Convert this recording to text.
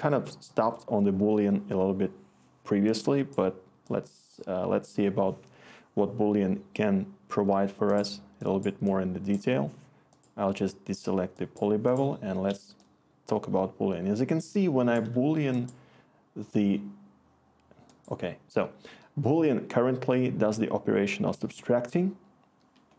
kind of stopped on the Boolean a little bit previously, but let's see about what Boolean can provide for us a little bit more in the detail. I'll just deselect the polybevel and let's talk about Boolean. As you can see, when I Boolean Boolean currently does the operation of subtracting